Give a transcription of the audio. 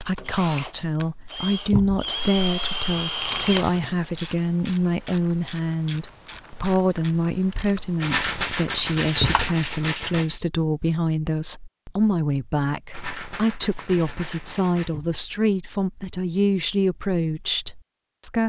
I can't tell. I do not dare to tell till I have it again in my own hand." "Pardon my impertinence," said she as she carefully closed the door behind us. On my way back I took the opposite side of the street from that I usually approached.